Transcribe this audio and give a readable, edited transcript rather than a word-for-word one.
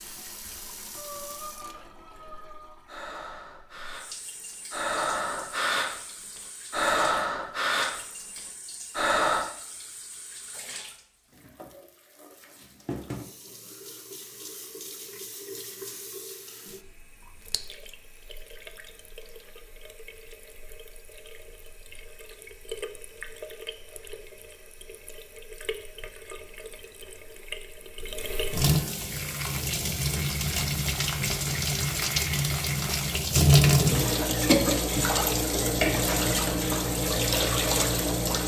(no speech)